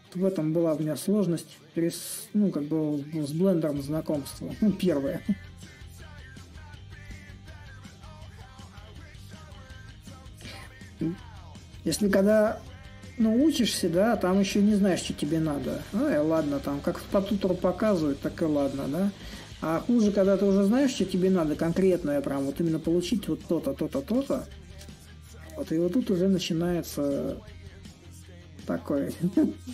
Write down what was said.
В этом была у меня сложность с блендером знакомства. Первое. Если когда учишься, да, там еще не знаешь, что тебе надо. И ладно, там, как по тутору показывают, так и ладно, да. А хуже, когда ты уже знаешь, что тебе надо конкретное, прям вот именно получить вот то-то, то-то, то-то. Вот и вот тут уже начинается такой